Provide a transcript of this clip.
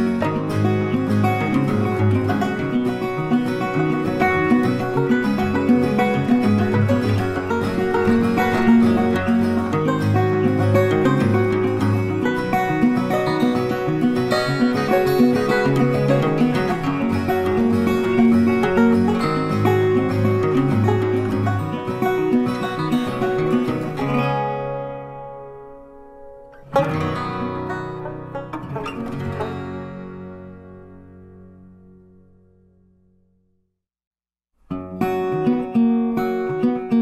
(no speech)